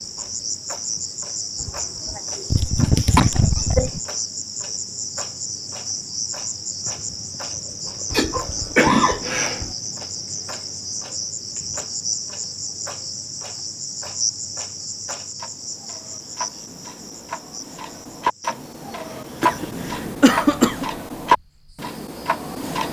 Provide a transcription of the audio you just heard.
(no speech)